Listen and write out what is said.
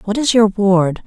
What is your ward?